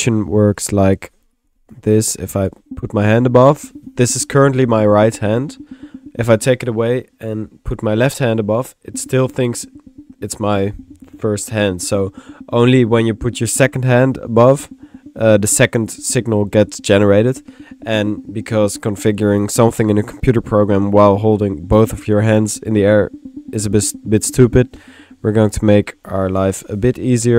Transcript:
works like this. If I put my hand above, this is currently my right hand. If I take it away and put my left hand above, it still thinks it's my first hand. So only when you put your second hand above, the second signal gets generated. And because configuring something in a computer program while holding both of your hands in the air is a bit stupid, we're going to make our life a bit easier.